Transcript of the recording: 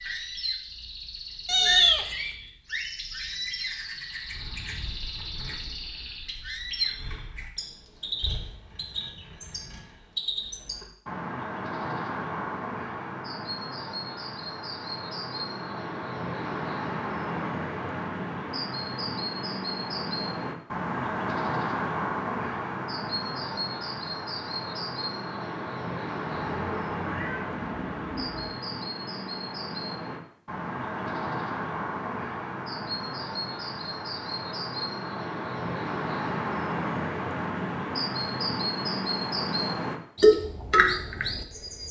(no speech)